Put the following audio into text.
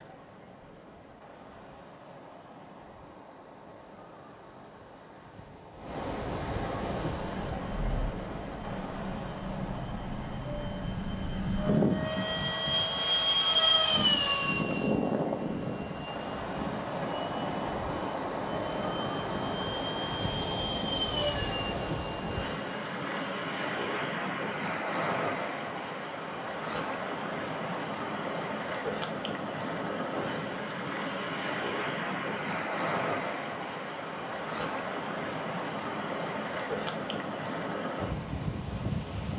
(no speech)